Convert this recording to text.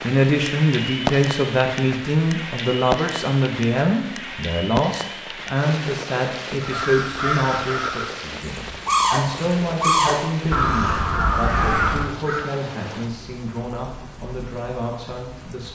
In addition, the details of that meeting of the lovers under the elm, their last, and the sad episode soon after succeeding. And so Michael had been believed that the two footmen had been seen drawn up on the drive outside the